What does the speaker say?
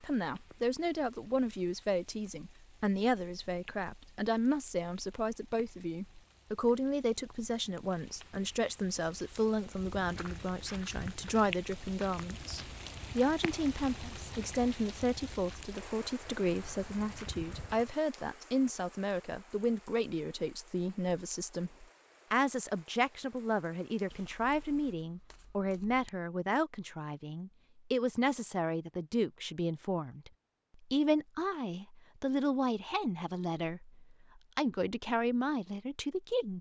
Come now, there is no doubt that one of you is very teasing, and the other is very crabbed, and I must say I am surprised at both of you." Accordingly they took possession at once, and stretched themselves at full length on the ground in the bright sunshine, to dry their dripping garments. The Argentine Pampas extend from the 34th to the 40th degree of southern latitude. I have heard that, in South America, the wind greatly irritates the nervous system. As this objectionable lover had either contrived a meeting, or had met her without contriving, it was necessary that the Duke should be informed. "Even I, the little white hen, have a letter. I'm going to carry my letter to the king."